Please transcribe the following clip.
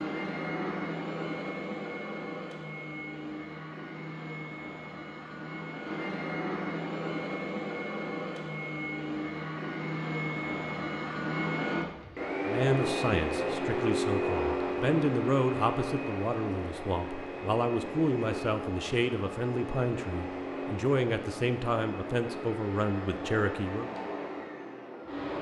Man of science, strictly so called. Bend in the road opposite the water lily swamp, while I was cooling myself in the shade of a friendly pine tree, enjoying at the same time a fence overrun with Cherokee rope.